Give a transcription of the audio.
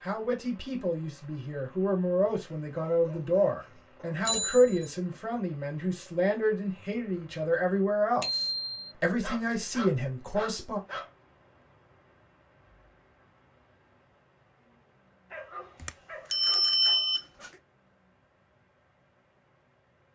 How witty people used to be here, who were morose when they got out of the door. And how courteous and friendly men who slandered and hated each other everywhere else. Everything I see in him corresponds.